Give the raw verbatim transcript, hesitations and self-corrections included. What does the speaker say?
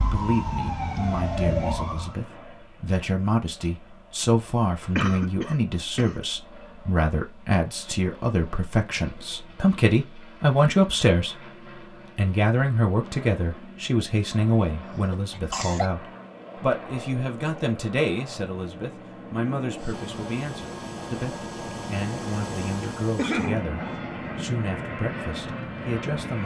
Believe me, my dear Miss Elizabeth, that your modesty, so far from doing you any disservice, rather adds to your other perfections. Come, Kitty, I want you upstairs. And gathering her work together, she was hastening away when Elizabeth called out. But if you have got them today, said Elizabeth, my mother's purpose will be answered. Elizabeth and one of the younger girls together. Soon after breakfast, he addressed them